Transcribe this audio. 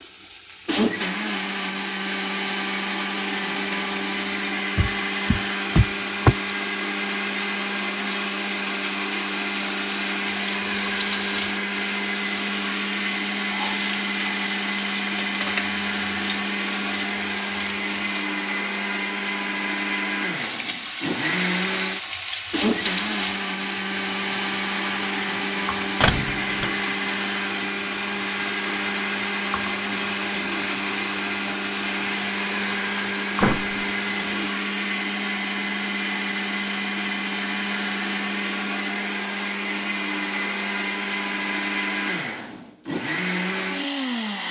Okay. Okay.